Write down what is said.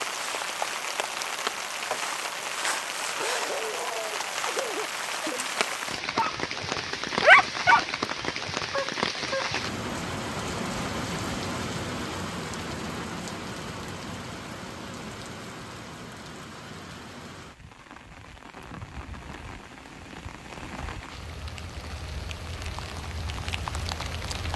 (no speech)